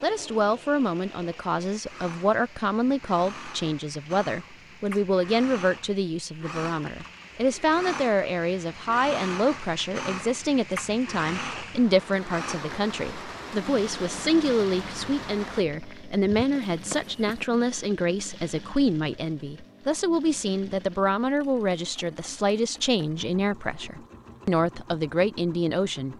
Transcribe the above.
Let us dwell for a moment on the causes of what are commonly called changes of weather, when we will again revert to the use of the barometer. It is found that there are areas of high and low pressure existing at the same time in different parts of the country. The voice was singularly sweet and clear, and the manner had such naturalness and grace as a queen might envy. Thus it will be seen that the barometer will register the slightest change in air pressure. North of the great Indian Ocean,